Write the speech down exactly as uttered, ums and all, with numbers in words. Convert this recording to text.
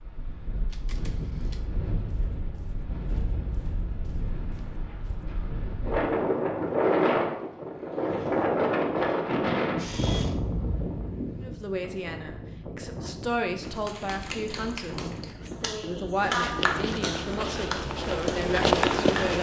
Of Louisiana, except the story is told by a few hunters. With the white men, the Indians were not so particular in their reference to where